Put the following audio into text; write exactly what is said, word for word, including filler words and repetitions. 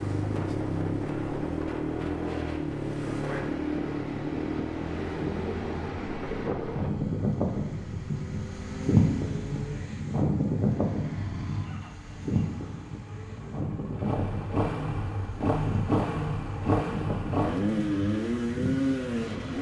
(no speech)